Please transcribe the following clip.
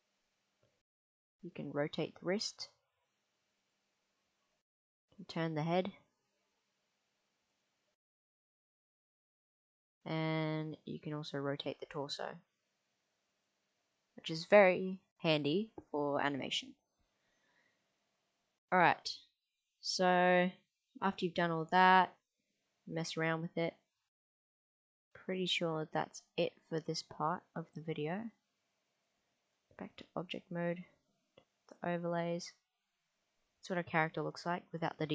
You can rotate the wrist, turn the head, and you can also rotate the torso, which is very handy for animation. Alright, so after you've done all that, mess around with it. Pretty sure that's it for this part of the video. Back to object mode, the overlays. That's what our character looks like without the